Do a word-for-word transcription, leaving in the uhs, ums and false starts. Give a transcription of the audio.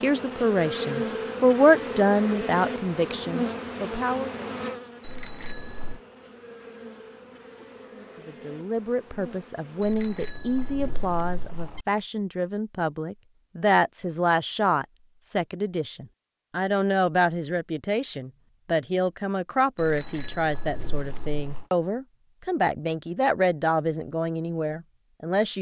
Here's a peroration. For work done without conviction, for power for the deliberate purpose of winning the easy applause of a fashion-driven public. That's his last shot, second edition. I don't know about his reputation, but he'll come a cropper if he tries that sort of thing. Over. Come back, Binky. That red daub isn't going anywhere. Unless you